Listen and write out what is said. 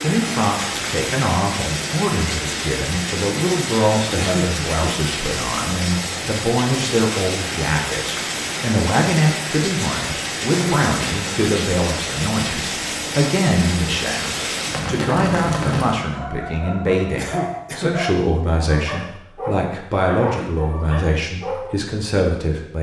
Can you stop taking off and ordering this kid for the little girls to have their blouses put on and the boys their old jackets, and the wagonette to be run with Brownie to the Vale of St. Annoyance, again in the shaft, to drive out for mushroom picking and bathing. Social organization, like biological organization, is conservative.